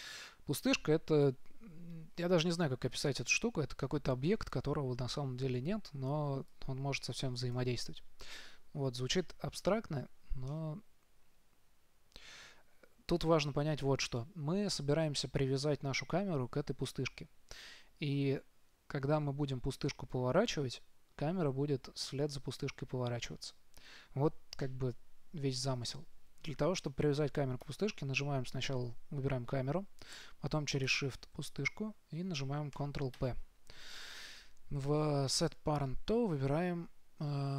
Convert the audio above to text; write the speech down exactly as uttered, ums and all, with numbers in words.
Пустышка — это... Я даже не знаю, как описать эту штуку. Это какой-то объект, которого на самом деле нет, но он может со всем взаимодействовать. Вот, звучит абстрактно, но тут важно понять вот что. Мы собираемся привязать нашу камеру к этой пустышке. И когда мы будем пустышку поворачивать, камера будет вслед за пустышкой поворачиваться. Вот как бы весь замысел. Для того, чтобы привязать камеру к пустышке, нажимаем сначала, выбираем камеру, потом через Shift пустышку и нажимаем контрол пэ. В Set Parent To выбираем э,